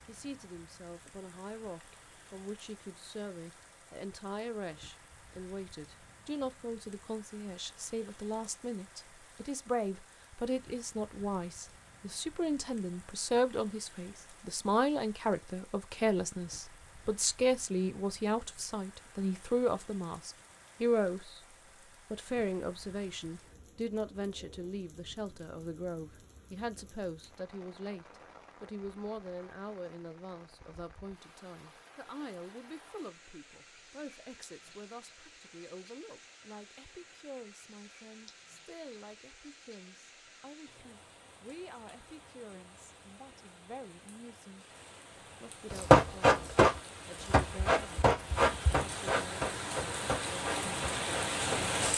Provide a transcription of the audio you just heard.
He seated himself upon a high rock from which he could survey the entire Reche, and waited. Do not go to the concierge, save at the last minute. It is brave, but it is not wise. The superintendent preserved on his face the smile and character of carelessness, but scarcely was he out of sight than he threw off the mask. He rose, but fearing observation, did not venture to leave the shelter of the grove. He had supposed that he was late, but he was more than an hour in advance of the appointed time. The aisle would be full of people. Both exits were thus practically overlooked. Like Epicureans, my friend. Still like Epicureans. I repeat, we are Epicureans, and that is very amusing. Not without surprise that she was there.